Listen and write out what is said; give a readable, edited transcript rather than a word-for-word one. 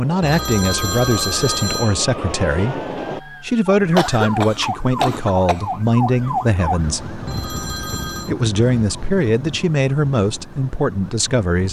When not acting as her brother's assistant or secretary, she devoted her time to what she quaintly called minding the heavens. It was during this period that she made her most important discoveries.